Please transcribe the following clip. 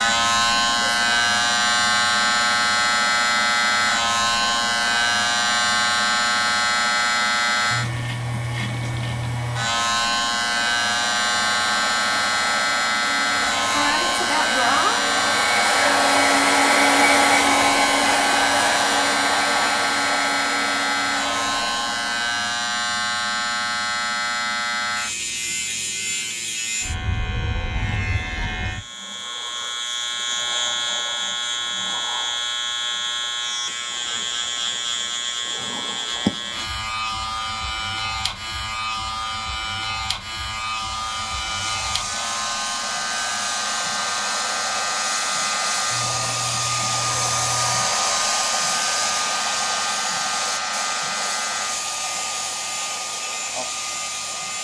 (no speech)